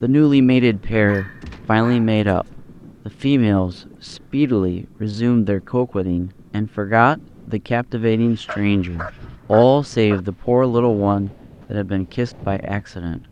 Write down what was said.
The newly mated pair finally made up. The females speedily resumed their coquetting and forgot the captivating stranger, all save the poor little one that had been kissed by accident.